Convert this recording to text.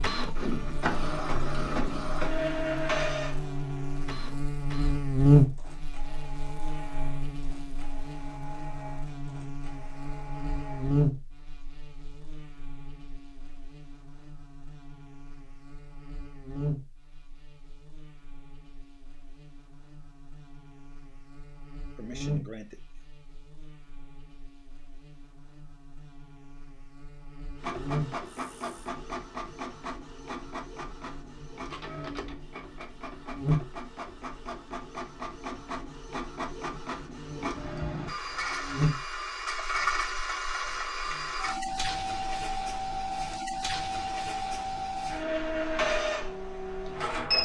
Permission granted.